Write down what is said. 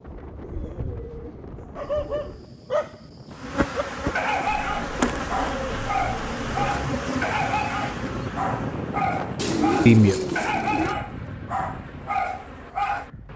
Premier